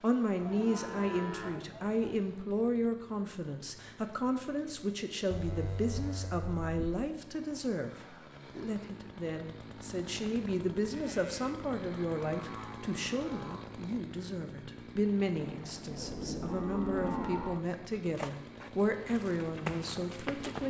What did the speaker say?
On my knees I entreat, I implore your confidence, a confidence which it shall be the business of my life to deserve. Let it then, said she, be the business of some part of your life to show me you deserve it. Been many instances of a number of people met together where everyone was so perfectly